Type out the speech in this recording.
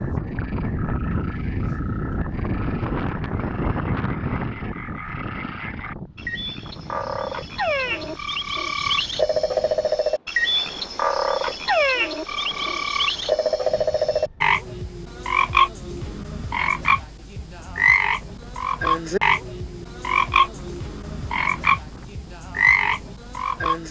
(no speech)